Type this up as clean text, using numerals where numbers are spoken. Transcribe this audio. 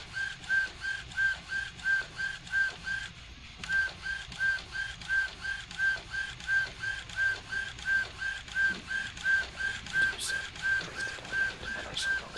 Du sais, Ruth et Roland, alors sans